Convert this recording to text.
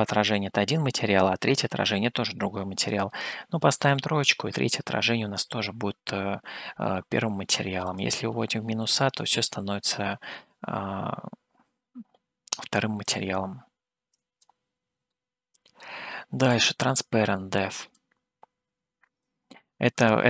отражение это один материал, а третье отражение тоже другой материал. Ну, поставим троечку, и третье отражение у нас тоже будет первым материалом. Если вводим в минуса, то все становится вторым материалом. Дальше transparent depth. Это